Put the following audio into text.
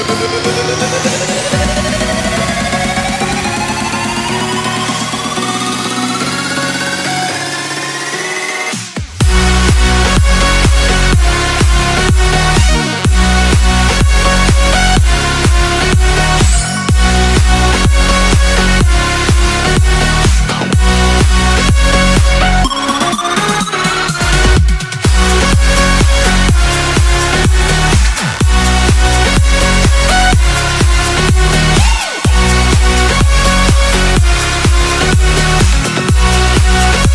(no speech)